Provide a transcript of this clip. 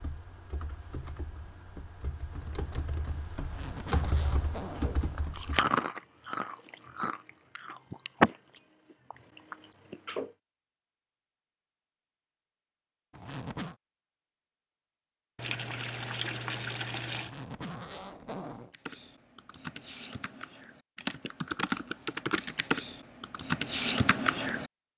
(no speech)